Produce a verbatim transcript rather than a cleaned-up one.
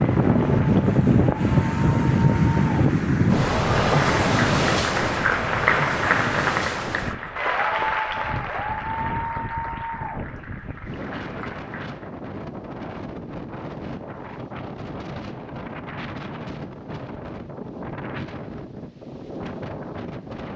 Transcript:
(no speech)